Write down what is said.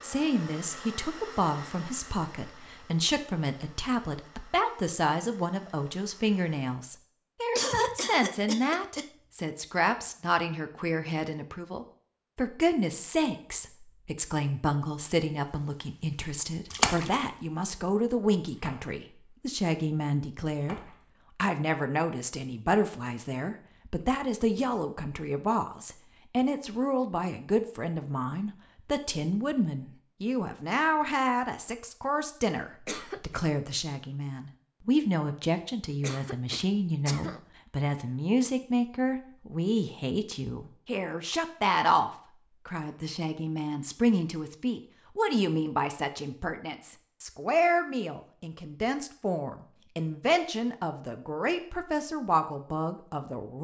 Saying this, he took a bottle from his pocket, and shook from it a tablet about the size of one of Ojo's finger nails. "There's good sense in that," said Scraps, nodding her queer head in approval. "For goodness' sakes!" exclaimed Bungle, sitting up and looking interested. "For that you must go to the Winkie Country," the Shaggy Man declared. "I've never noticed any butterflies there, but that is the Yellow Country of Oz, and it's ruled by a good friend of mine, the Tin Woodman." "You have now had a 6-course dinner," declared the Shaggy Man. "We've no objection to you as a machine, you know, but as a music maker we hate you." "Here, shut that off!" cried the Shaggy Man, springing to his feet. "What do you mean by such impertinence? Square meal in condensed form, invention of the great Professor Wogglebug of the